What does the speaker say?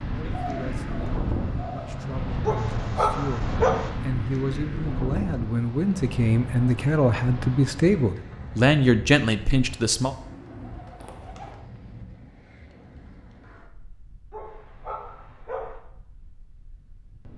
And he was even glad when winter came and the cattle had to be stabled. Lanyard gently pinched the small...